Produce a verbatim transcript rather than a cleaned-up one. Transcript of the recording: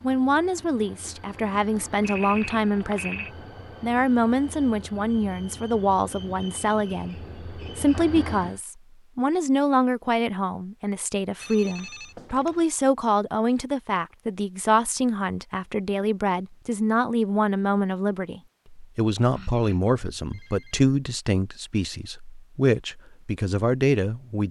When one is released after having spent a long time in prison, there are moments in which one yearns for the walls of one's cell again, simply because one is no longer quite at home in a state of freedom, probably so-called owing to the fact that the exhausting hunt after daily bread does not leave one a moment of liberty. It was not polymorphism, but two distinct species, which, because of our data, we